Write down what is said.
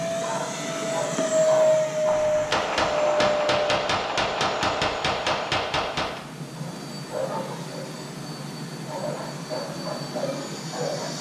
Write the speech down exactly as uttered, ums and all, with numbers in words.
(no speech)